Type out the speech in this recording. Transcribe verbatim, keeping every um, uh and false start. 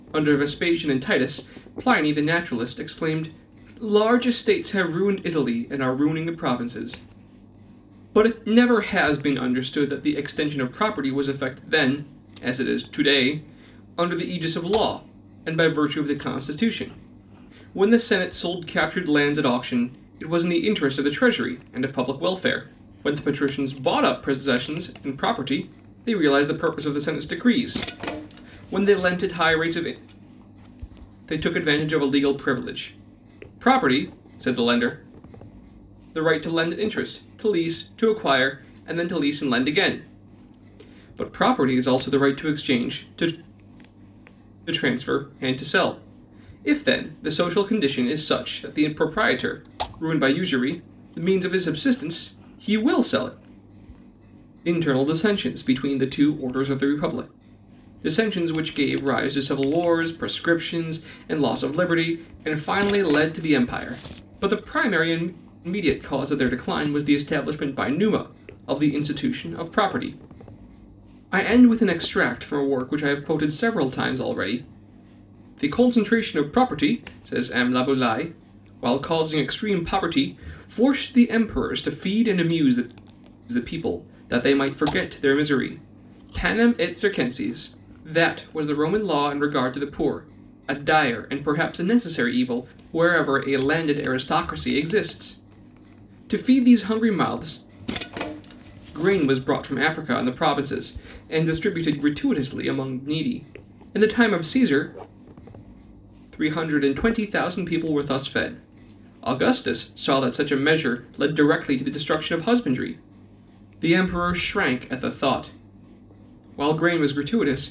Under Vespasian and Titus, Pliny the naturalist exclaimed, "Large estates have ruined Italy and are ruining the provinces." But it never has been understood that the extension of property was effected then, as it is today, under the aegis of law, and by virtue of the Constitution. When the Senate sold captured lands at auction, it was in the interest of the treasury and of public welfare. When the patricians bought up possessions and property, they realized the purpose of the Senate's decrees. When they lent at high rates of interest, they took advantage of a legal privilege. Property, said the lender, the right to lend at interest, to lease, to acquire, and then to lease and lend again. But property is also the right to exchange, to, to transfer, and to sell. If, then, the social condition is such that the proprietor, ruined by usury, the means of his subsistence, he will sell it. Internal dissensions between the two orders of the Republic. Dissensions which gave rise to civil wars, proscriptions, and loss of liberty, and finally led to the Empire. But the primary and immediate cause of their decline was the establishment by Numa of the institution of property. I end with an extract from a work which I have quoted several times already. "The concentration of property," says M. Laboulaye, "while causing extreme poverty, forced the emperors to feed and amuse the, the people, that they might forget their misery. Panem et circenses, that was the Roman law in regard to the poor, a dire and perhaps a necessary evil wherever a landed aristocracy exists. To feed these hungry mouths, grain was brought from Africa and the provinces, and distributed gratuitously among the needy. In the time of Caesar, three hundred twenty thousand people were thus fed. Augustus saw that such a measure led directly to the destruction of husbandry. The emperor shrank at the thought. While grain was gratuitous,